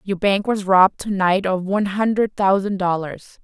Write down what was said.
Your bank was robbed tonight of $100,000.